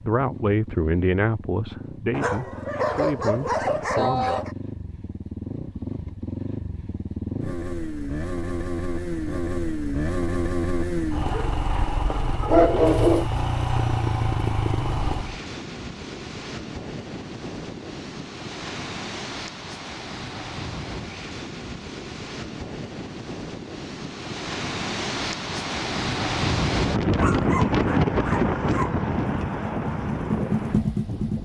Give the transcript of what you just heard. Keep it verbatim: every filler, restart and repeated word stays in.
The route lay through Indianapolis, Dayton, Cleveland, Columbus.